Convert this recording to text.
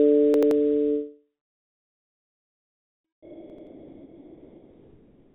(no speech)